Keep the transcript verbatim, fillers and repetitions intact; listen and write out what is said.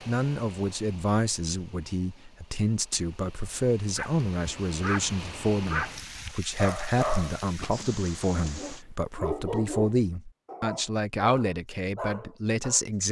none of which advices would he attend to, but preferred his own rash resolution before them, which had happened unprofitably for him, but profitably for thee. Much like our letter K, but let us examine